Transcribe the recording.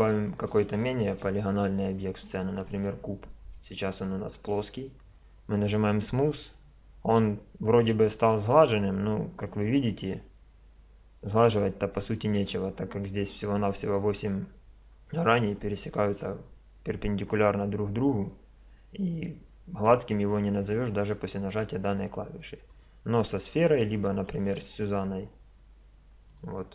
какой-то менее полигональный объект сцены, например, куб. Сейчас он у нас плоский. Мы нажимаем Smooth. Он вроде бы стал сглаженным, но, как вы видите, сглаживать-то по сути нечего, так как здесь всего-навсего 8 граней пересекаются перпендикулярно друг другу. И гладким его не назовешь даже после нажатия данной клавиши. Но со сферой, либо, например, с Сюзанной. Вот.